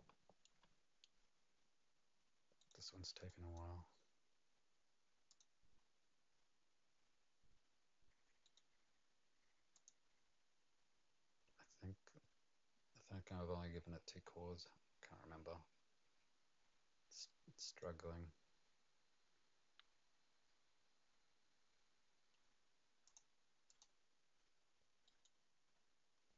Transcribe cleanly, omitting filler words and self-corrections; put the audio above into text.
This one's taking a while. I think I've only given it 2 cores. Can't remember. It's struggling.